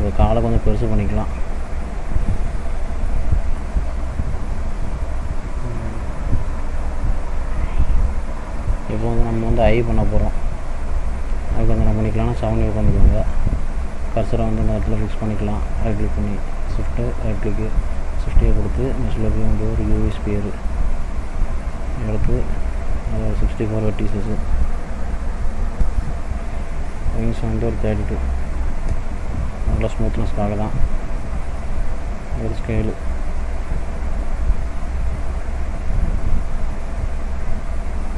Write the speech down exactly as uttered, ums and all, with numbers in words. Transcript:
காலை கொஞ்சம் பெருசு பண்ணிக்கலாம். இப்போ வந்து நம்ம வந்து ஐ பண்ண போகிறோம். அதுக்கு வந்து நம்ம பண்ணிக்கலாம்னா செவன் உட்காந்துக்கோங்க. கர்சரை வந்து இந்த இடத்துல ஃபிக்ஸ் பண்ணிக்கலாம். ரைட் கிளிக் பண்ணி ஷிஃப்ட்டு ரைட் கிளிக்கு ஷிஃப்டியை கொடுத்து நெக்ஸ்ட்டில் போய் வந்து ஒரு யூவி ஸ்பியர் எடுத்து அதாவது சிக்ஸ்டி ஃபோர் வெர்டிசஸ் விங்ஸ் வந்து ஒரு தேர்ட்டி டூ நல்லா ஸ்மூத்னஸ்க்காக தான் ஒரு ஸ்கேலு